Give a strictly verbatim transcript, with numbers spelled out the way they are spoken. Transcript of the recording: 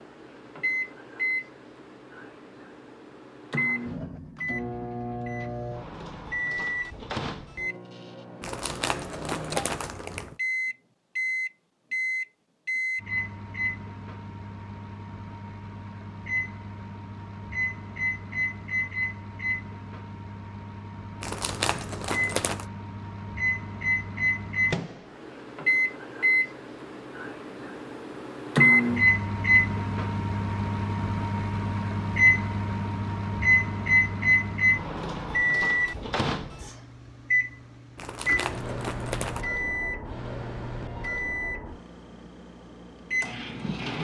(no speech)